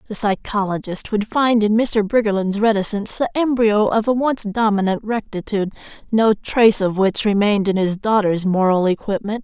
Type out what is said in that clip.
The psychologist would find in Mr. Briggerland's reticence the embryo of a once dominant rectitude, no trace of which remained in his daughter's moral equipment.